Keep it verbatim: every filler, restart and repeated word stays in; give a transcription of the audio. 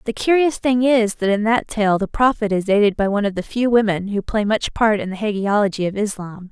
The curious thing is that in that tale the prophet is aided by one of the few women who play much part in the hagiology of Islam.